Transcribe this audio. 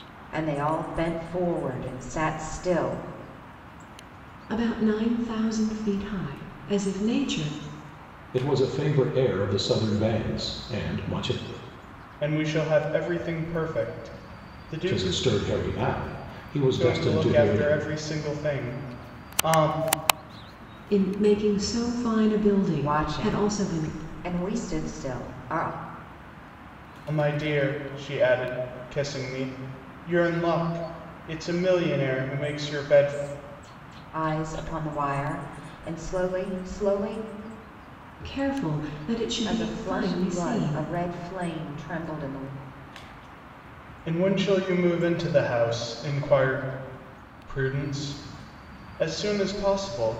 and they all bent forward and sat still. About 9,000 feet high, as if nature... It was a favorite air of the southern bands, and much of it. And we shall have everything perfect. The Duke just stirred Harry now. He was destined to look after every single thing. In making so fine a building, had also been... And we stood still. Oh, my dear, she added, kissing me. You're in luck. It's a millionaire who makes your bed... Eyes upon the wire, and slowly, careful that it should be finely seen. A red flame trembled in the... And when shall you move into the house? Inquired Prudence. As soon as possible.